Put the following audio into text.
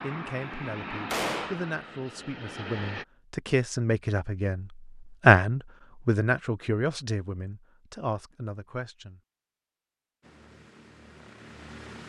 In came Penelope, with the natural sweetness of women, to kiss and make it up again, and, with the natural curiosity of women, to ask another question.